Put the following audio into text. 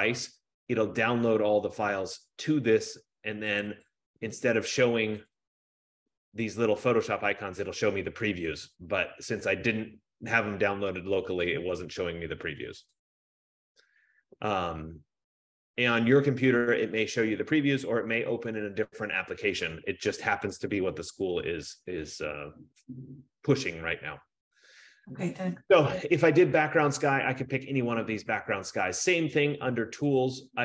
device, it'll download all the files to this. And then instead of showing these little Photoshop icons, it'll show me the previews. But since I didn't have them downloaded locally, it wasn't showing me the previews. And on your computer, it may show you the previews, or it may open in a different application. It just happens to be what the school is pushing right now. Okay, good. So if I did background sky, I could pick any one of these background skies. Same thing under tools.